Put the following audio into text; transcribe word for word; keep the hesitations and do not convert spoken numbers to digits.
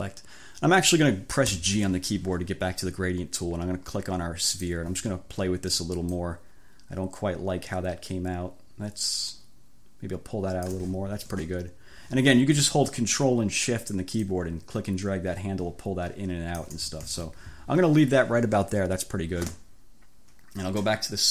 select. I'm actually going to press G on the keyboard to get back to the gradient tool, and I'm going to click on our sphere, and I'm just going to play with this a little more. I don't quite like how that came out. That's, maybe I'll pull that out a little more. That's pretty good. And again, you could just hold Control and Shift in the keyboard and click and drag that handle to pull that in and out and stuff. So I'm going to leave that right about there. That's pretty good. And I'll go back to the